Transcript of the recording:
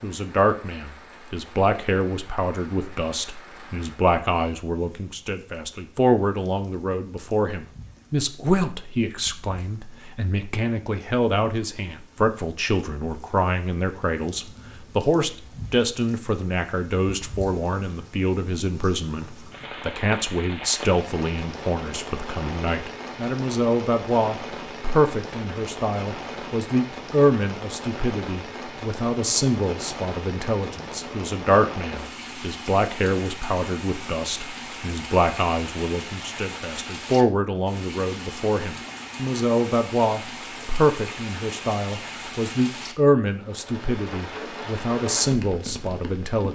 He was a dark man. His black hair was powdered with dust, and his black eyes were looking steadfastly forward along the road before him. "Miss Gwilt!" he exclaimed, and mechanically held out his hand. Fretful children were crying in their cradles. The horse destined for the knacker dozed forlorn in the field of his imprisonment. The cats waited stealthily in corners for the coming night. Mademoiselle Vaubois, perfect in her style, was the ermine of stupidity, without a single spot of intelligence. He was a dark man. His black hair was powdered with dust, and his black eyes were looking steadfastly forward along the road before him. Mademoiselle Vaubois, perfect in her style, was the ermine of stupidity, without a single spot of intelligence.